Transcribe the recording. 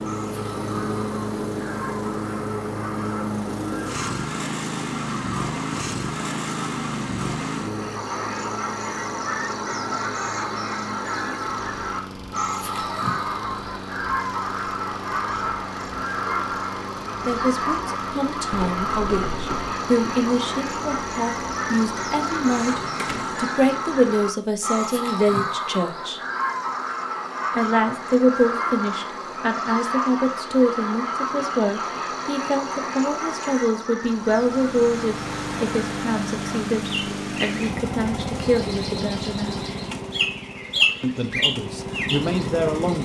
There was once upon a time a witch who, in the shape of a cat, used every night to break the windows of a certain village church. At last they were both finished, and as the rabbit told him much of his work, he felt that all his troubles would be well rewarded if his plan succeeded, and he could manage to kill the little badger now. Than to others, remained there a long